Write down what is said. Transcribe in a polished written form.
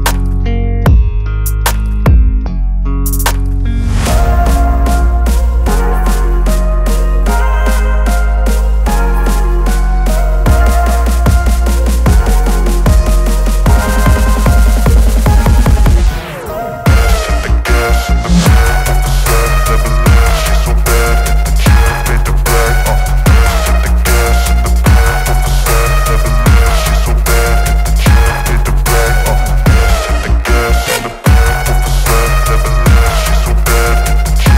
(no speech)